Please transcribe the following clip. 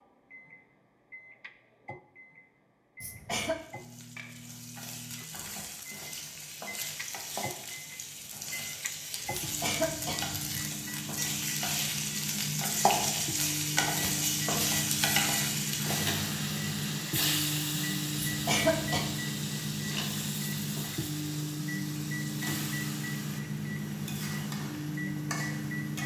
(no speech)